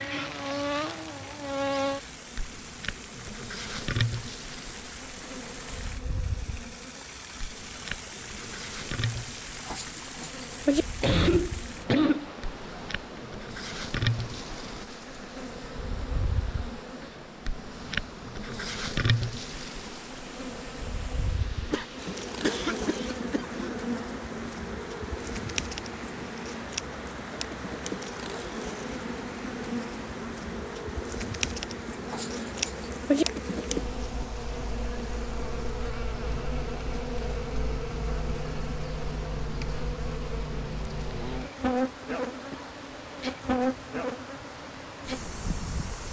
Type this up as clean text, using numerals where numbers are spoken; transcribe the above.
(no speech)